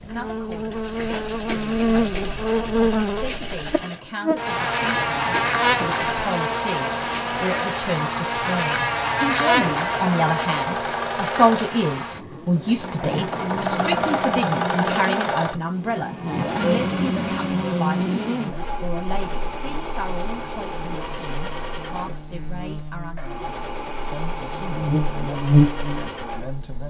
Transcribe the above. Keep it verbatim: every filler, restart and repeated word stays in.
Another cause of said to be on account of the disintegration of its pollen seeds where it returns to spring. In Germany, on the other hand, a soldier is, or used to be, strictly forbidden from carrying an open umbrella unless he is accompanied by a civilian or a lady. Things are all enclosed in skin whilst their rays are uncovered.